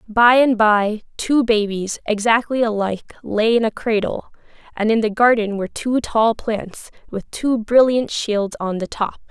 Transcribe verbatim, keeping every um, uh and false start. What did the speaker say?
By and by, two babies, exactly alike, lay in a cradle, and in the garden were two tall plants with two brilliant shields on the top.